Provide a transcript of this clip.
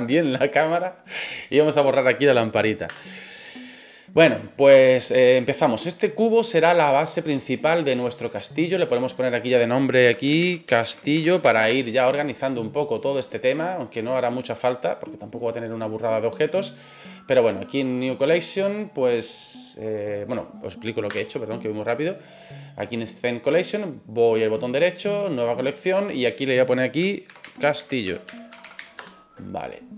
también la cámara y vamos a borrar aquí la lamparita. Bueno, pues empezamos. Este cubo será la base principal de nuestro castillo. Le podemos poner aquí ya de nombre aquí, castillo, para ir ya organizando un poco todo este tema, aunque no hará mucha falta, porque tampoco va a tener una burrada de objetos. Pero bueno, aquí en New Collection, pues... bueno, os explico lo que he hecho, perdón, que voy muy rápido. Aquí en Scene Collection voy al botón derecho, nueva colección, y aquí le voy a poner aquí castillo. Vale.